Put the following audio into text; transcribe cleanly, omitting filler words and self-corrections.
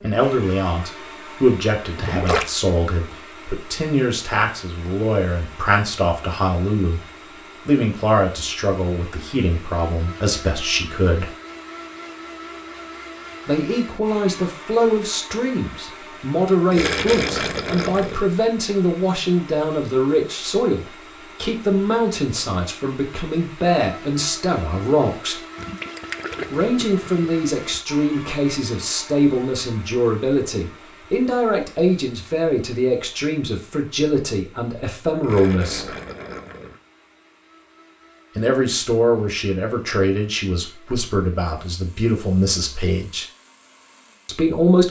an elderly aunt, who objected to having it sold, had put 10 years' taxes with a lawyer and pranced off to Honolulu, leaving Clara to struggle with the heating problem as best she could. They equalize the flow of streams, moderate floods, and by preventing the washing down of the rich soil, keep the mountainsides from becoming bare and sterile rocks. Ranging from these extreme cases of stableness and durability, indirect agents vary to the extremes of fragility and ephemeralness. In every store where she had ever traded, she was whispered about as the beautiful Mrs. Page. It's been almost